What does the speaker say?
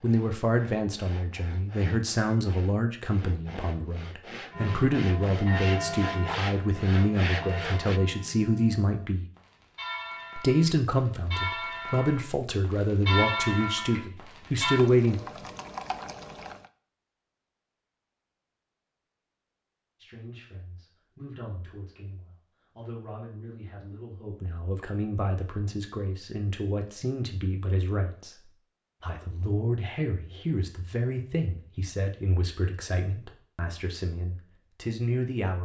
When they were far advanced on their journey, they heard sounds of a large company upon the road, and prudently Robin bade Stutely hide with him in the undergrowth until they should see who these might be. Dazed and confounded, Robin faltered rather than walked to reach Stutely, who stood awaiting strange friends, moved on towards Gamewell, although Robin really had little hope now of coming by the Prince's grace into what seemed to be but his rights. "By the Lord Harry, here is the very thing," he said in whispered excitement. "Master Simeon, 'tis near the hour